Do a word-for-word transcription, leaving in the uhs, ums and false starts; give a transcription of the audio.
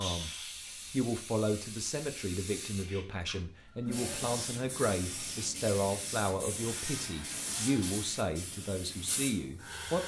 arm. You will follow to the cemetery the victim of your passion, and you will plant on her grave the sterile flower of your pity. You will say to those who see you, "What